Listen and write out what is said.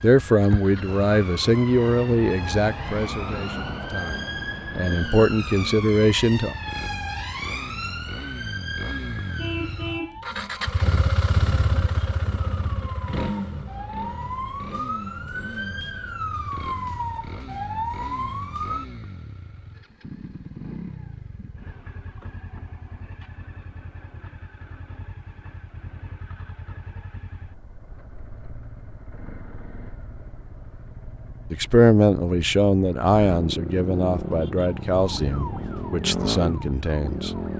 Therefrom, we derive a singularly exact preservation of time, an important consideration to experimentally shown that ions are given off by dried calcium, which the sun contains.